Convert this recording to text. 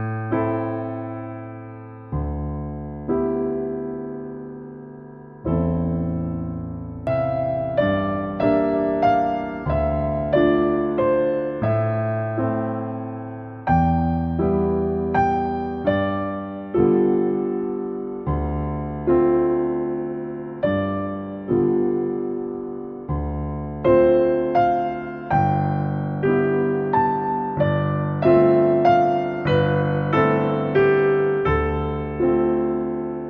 (no speech)